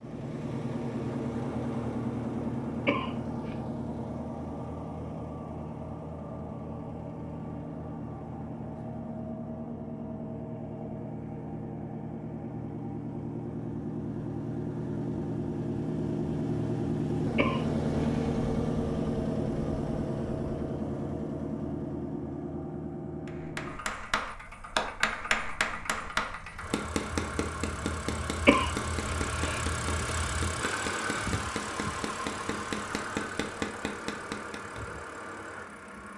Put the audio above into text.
(no speech)